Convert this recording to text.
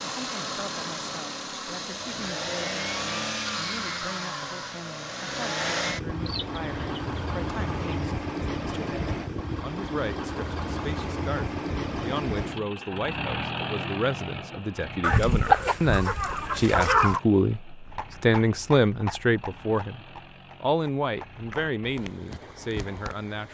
sometimes felt that myself, but after speaking with Rosie and really filling out the whole formula, I thought it might help remove the fire and, for a time at least, ease the mystery. On his right stretched a spacious garden, beyond which rose the White House that was the residence of the deputy governor. And then, she asked him coolly, standing slim and straight before him, all in white and very maidenly, save in her unnatural